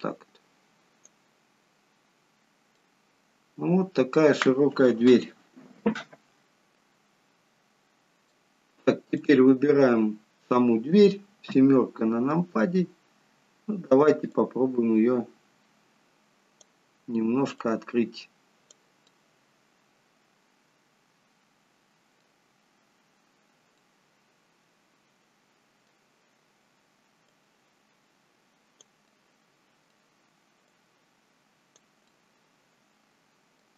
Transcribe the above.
так вот. Ну, вот такая широкая дверь. Так, теперь выбираем саму дверь. 7 на нампаде. Ну, давайте попробуем ее немножко открыть.